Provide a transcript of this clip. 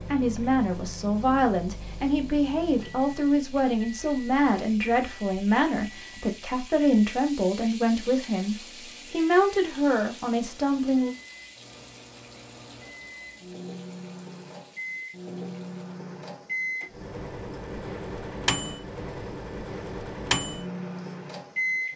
And his manner was so violent, and he behaved all through his wedding in so mad and dreadful a manner, that Catherine trembled and went with him. He mounted her on a stumbling